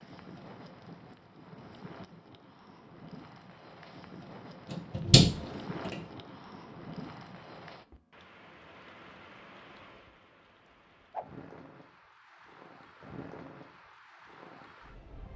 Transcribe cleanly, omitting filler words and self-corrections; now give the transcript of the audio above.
(no speech)